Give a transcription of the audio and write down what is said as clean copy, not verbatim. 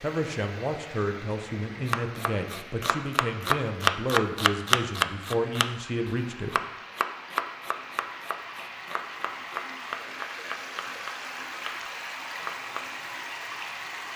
Havisham watched her until she went in at the gate, but she became dim and blurred to his vision before even she had reached it.